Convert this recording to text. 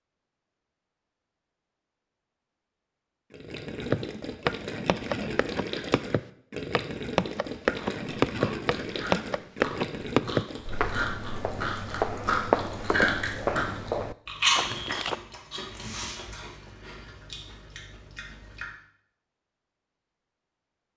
(no speech)